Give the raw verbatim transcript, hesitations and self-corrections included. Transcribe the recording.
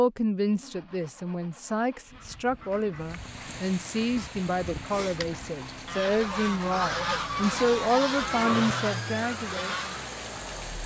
all convinced at this, and when Sikes struck Oliver and seized him by the collar, they said, "Serves him right." And so Oliver found himself dragged away